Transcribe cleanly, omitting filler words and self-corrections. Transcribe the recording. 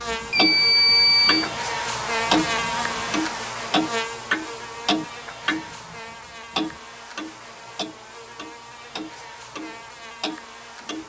(no speech)